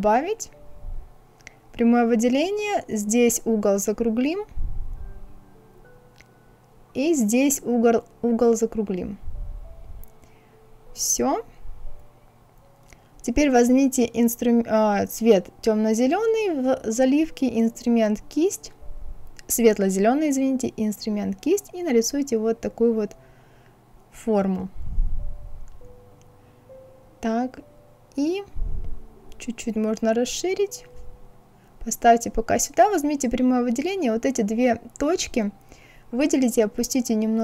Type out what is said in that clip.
Добавить прямое выделение, здесь угол закруглим и здесь угол закруглим. Все. Теперь возьмите цвет темно-зеленый в заливке, инструмент кисть, светло-зеленый, извините, инструмент кисть, и нарисуйте вот такую вот форму. Так, и чуть-чуть можно расширить. Поставьте пока сюда, возьмите прямое выделение, вот эти две точки выделите, опустите немного